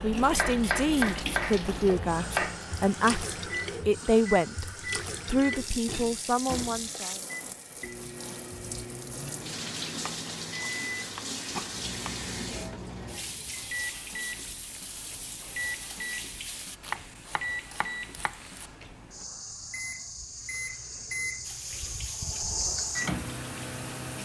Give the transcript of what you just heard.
"We must indeed," said the Gruagach, and at it they went, through the people, some on one side.